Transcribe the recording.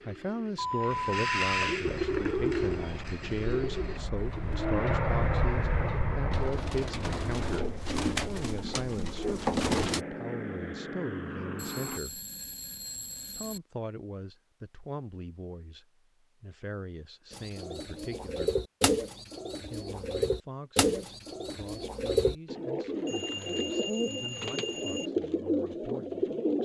I found a store full of loungers who patronized the chairs, soap, starch boxes, and wallpaper counter, forming a silent circle with the towering stove in the center. Tom thought it was the Twombly boys, Nefarious Sam in particular. There were red foxes, crossbreeds, and silver dragons, even black foxes were reported.